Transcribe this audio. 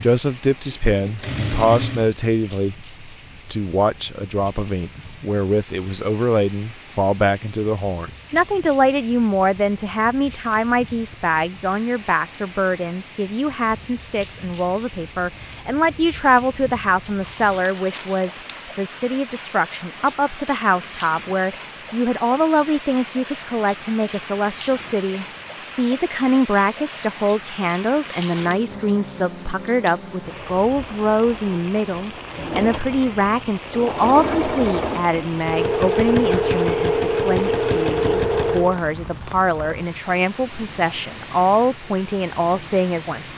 Joseph dipped his pen and paused meditatively to watch a drop of ink, wherewith it was overladen, fall back into the horn. Nothing delighted you more than to have me tie my piece bags on your backs or burdens, give you hats and sticks and rolls of paper, and let you travel through the house from the cellar, which was the city of destruction, up to the housetop, where you had all the lovely things you could collect to make a celestial city. See the cunning brackets to hold candles, and the nice green silk puckered up with a gold rose in the middle, and the pretty rack and stool all complete, added Meg, opening the instrument and displaying the tapes before her to the parlor in a triumphal procession, all pointing and all saying at once,